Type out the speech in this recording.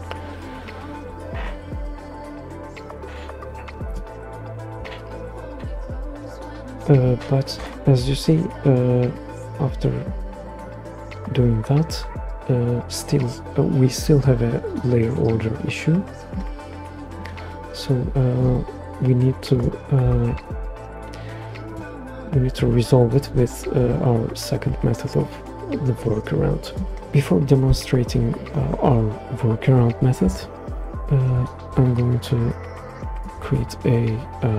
But as you see, after doing that, we still have a layer order issue. So we need to resolve it with our second method of the workaround. Before demonstrating our workaround method, I'm going to create a